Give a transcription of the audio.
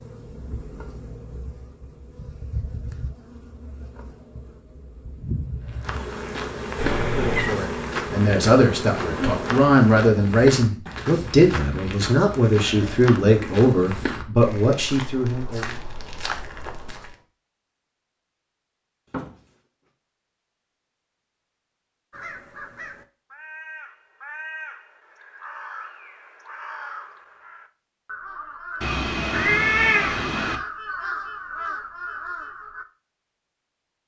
And there's others that were taught to run rather than racing. What did matter was not whether she threw Lake over, but what she threw him over.